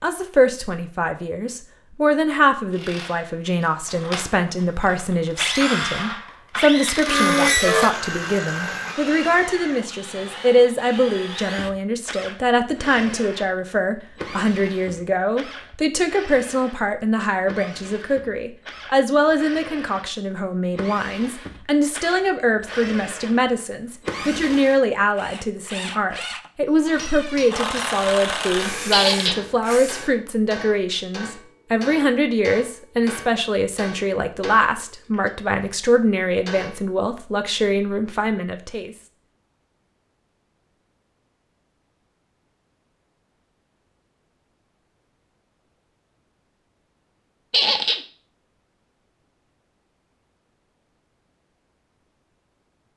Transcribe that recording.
As the first 25 years, more than half of the brief life of Jane Austen was spent in the parsonage of Steventon, some description of that place ought to be given. With regard to the mistresses, it is, I believe, generally understood that at the time to which I refer, 100 years ago, they took a personal part in the higher branches of cookery, as well as in the concoction of homemade wines, and distilling of herbs for domestic medicines, which are nearly allied to the same art. It was appropriated to solid food rather than to flowers, fruits, and decorations. Every 100 years, and especially a century like the last, marked by an extraordinary advance in wealth, luxury, and refinement of taste.